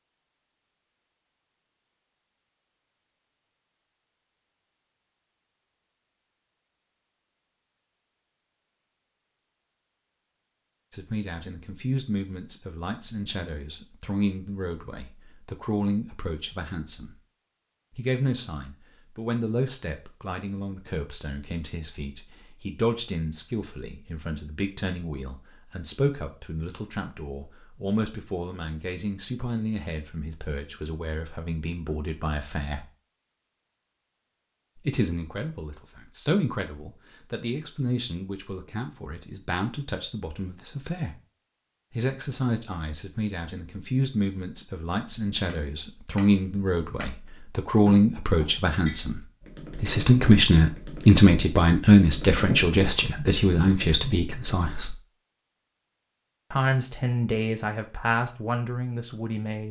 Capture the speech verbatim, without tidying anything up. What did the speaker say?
had made out in the confused movements of lights and shadows thronging the roadway, the crawling approach of a hansom. He gave no sign, but when the low step gliding along the curbstone came to his feet, he dodged in skilfully in front of the big turning wheel, and spoke up through the little trap-door almost before the man gazing supinely ahead from his perch was aware of having been boarded by a fare. It is an incredible little fact, so incredible that the explanation which will account for it is bound to touch the bottom of this affair. His exercised eyes had made out in the confused movements of lights and shadows thronging the roadway, the crawling approach of a hansom. The Assistant Commissioner intimated by an earnest deferential gesture that he was anxious to be concise. Times ten days I have passed wandering this woody maze.